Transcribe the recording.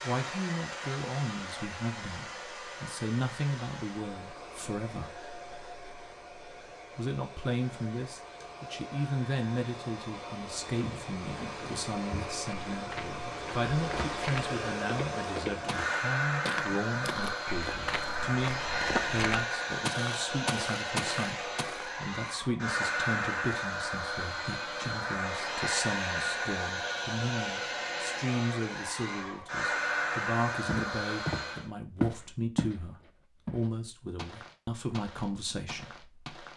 Why can we not go on as we have done, and say nothing about the word forever? Was it not plain from this that she even then meditated an escape from me to some less sentimental? If I do not keep friends with her now, I deserve to be harmed, drawn, and cruel. To me, alas, there is no sweetness out of her sight, and that sweetness is turned to bitterness and for deep gentleness to sullen scorn. The moon streams over the silver waters. The bark is in the bay that might waft me to her, almost with a wet. Enough of my conversation.